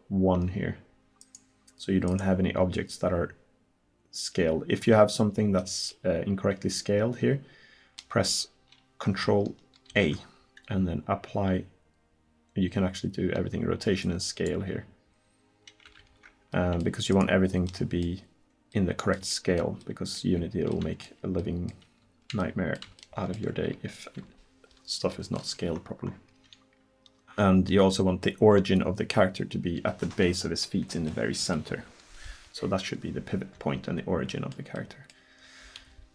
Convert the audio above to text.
1 here. So you don't have any objects that are scaled. If you have something that's incorrectly scaled here, press Ctrl A and then apply. You can actually do everything rotation and scale here because you want everything to be in the correct scale, because Unity will make a living nightmare out of your day if stuff is not scaled properly. And you also want the origin of the character to be at the base of his feet in the very center. So that should be the pivot point and the origin of the character.